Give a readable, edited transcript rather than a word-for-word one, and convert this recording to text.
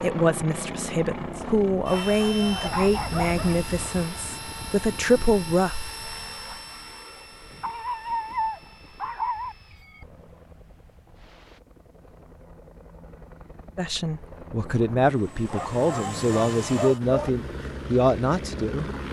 It was Mistress Hibbins, who, arrayed in great magnificence, with a triple ruff, What could it matter what people called him, so long as he did nothing he ought not to do?